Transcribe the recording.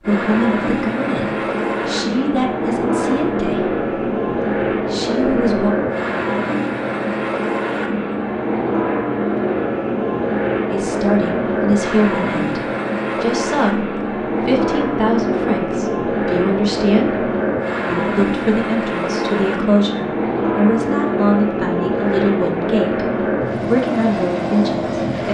The woman of the garden, she that was enceinte, she who was born, is starting in his fairyland. Just some 15,000 francs. Do you understand? He looked for the entrance to the enclosure, and was not long in finding a little wooden gate, working on wooden hinges.